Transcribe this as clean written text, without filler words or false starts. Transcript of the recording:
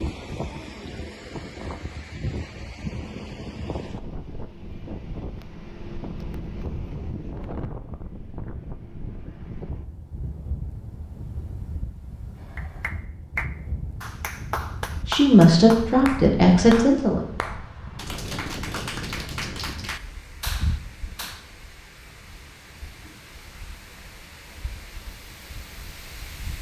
She must have dropped it accidentally.